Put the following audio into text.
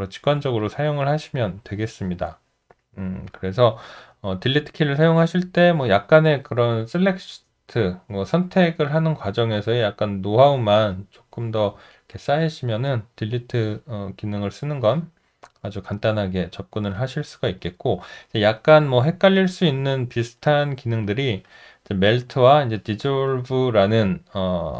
직관적으로 사용을 하시면 되겠습니다. 그래서 딜리트 키를 사용하실 때 뭐 약간의 그런 셀렉트 선택을 하는 과정에서의 약간 노하우만 조금 더 이렇게 쌓이시면은 딜리트 기능을 쓰는 건 아주 간단하게 접근을 하실 수가 있겠고, 약간 뭐 헷갈릴 수 있는 비슷한 기능들이 멜트와 이제 디졸브라는